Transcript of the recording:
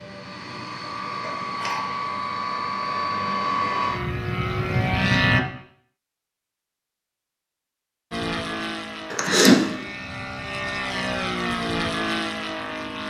(no speech)